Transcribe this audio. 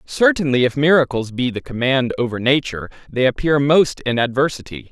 Certainly, if miracles be the command over nature, they appear most in adversity.